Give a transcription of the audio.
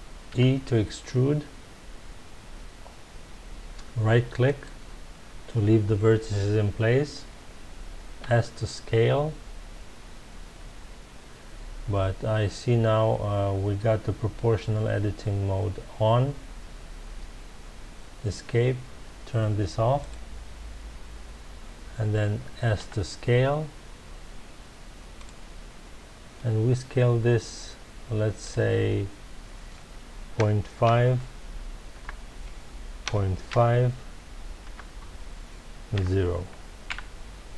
E to extrude, right click to leave the vertices in place, S to scale. But I see now we got the proportional editing mode on. Escape, turn this off, and then S to scale, and we scale this, let's say 0.5, 0.5, 0.